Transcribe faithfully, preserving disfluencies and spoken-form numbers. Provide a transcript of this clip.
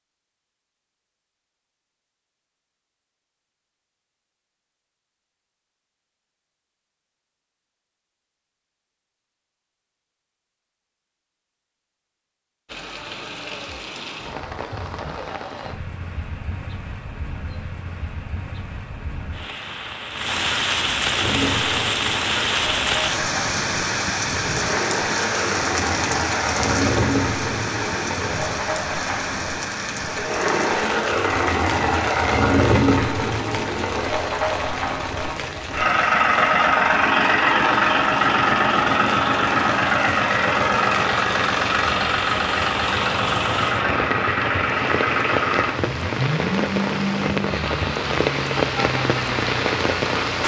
(no speech)